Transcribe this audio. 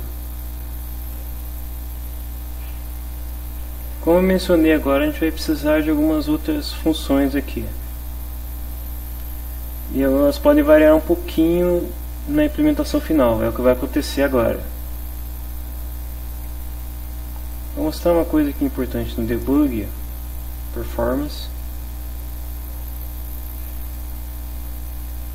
Como eu mencionei agora, a gente vai precisar de algumas outras funções aqui. E elas podem variar um pouquinho na implementação final, é o que vai acontecer agora. Vou mostrar uma coisa aqui importante no debug, performance.